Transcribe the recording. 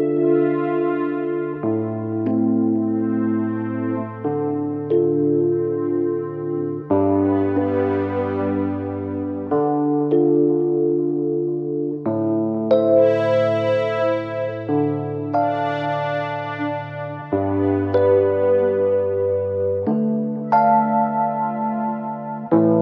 (no speech)